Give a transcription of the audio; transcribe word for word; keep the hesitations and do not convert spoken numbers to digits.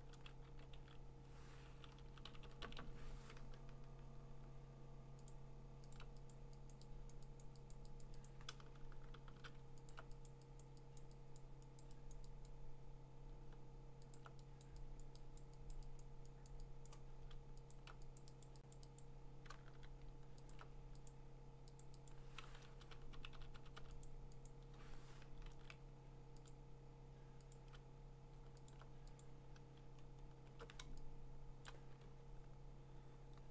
(no speech)